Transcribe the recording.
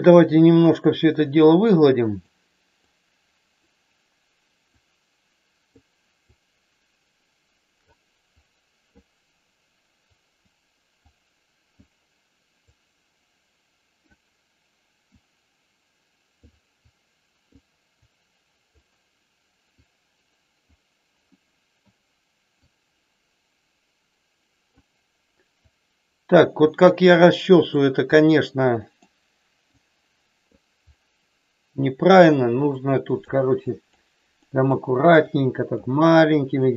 Давайте немножко все это дело выгладим. Так, вот как я расчесываю, это, конечно, неправильно. Нужно тут, короче, прям аккуратненько, так маленькими